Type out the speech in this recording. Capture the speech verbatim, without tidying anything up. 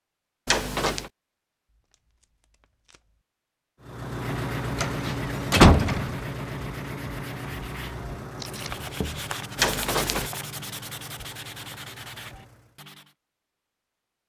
(no speech)